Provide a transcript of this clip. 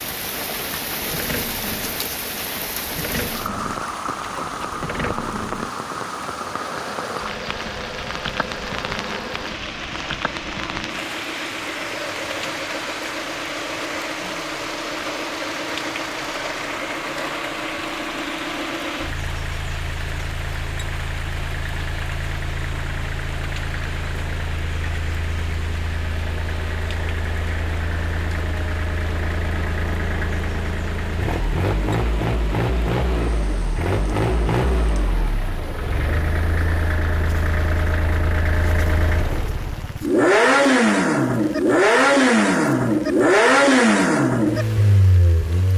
(no speech)